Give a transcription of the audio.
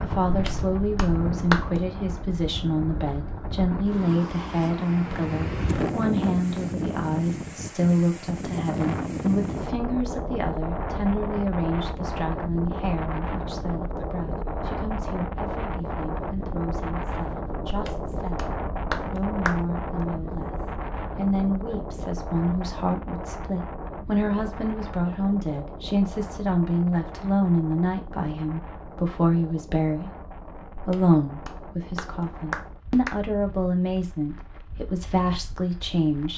Father slowly rose and quitted his position on the bed, gently laid the head on the pillow, put one hand over the eyes that still looked up to heaven, and with the fingers of the other tenderly arranged the straggling hair on each side of the brow. "She comes here every evening and throws in 7. Just 7. No more and no less. And then weeps as one whose heart would split. When her husband was brought home dead, she insisted on being left alone in the night by him before he was buried. Alone with his coffin. Unutterable amazement. It was vastly changed.